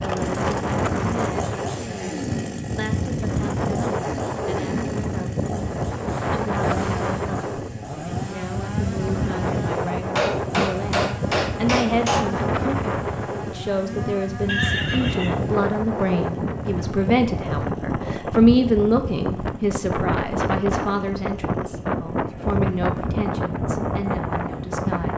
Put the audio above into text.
That's such a possibility. And after adulting, should have another thought. What to do if I'm in my writer's element and my head's not uncomfortable? It shows that there has been suffusion of blood on the brain. He was prevented, however, from even looking his surprise by his father's entrance, forming no pretensions and knowing no disguise.